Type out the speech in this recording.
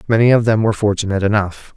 Many of them were fortunate enough